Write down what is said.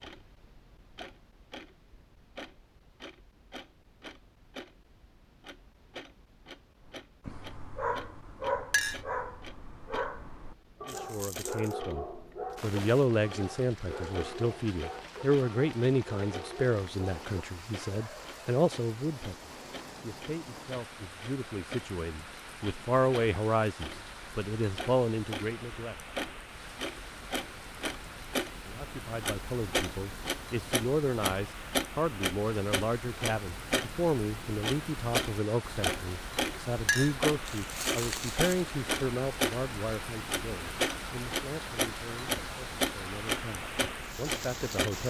Of the cane swamp, where the yellowlegs and sandpipers were still feeding. There were a great many kinds of sparrows in that country, he said, and also of woodpeckers. The estate itself is beautifully situated, with faraway horizons, but it has fallen into great neglect. Occupied by colored people, it's to northern eyes hardly more than a larger cabin. Before me, in the leafy top of an oak factory, sat a blue growth tree. I was preparing to surmount the barbed wire fence again, when the slant was returned for another time. Once back at the hotel,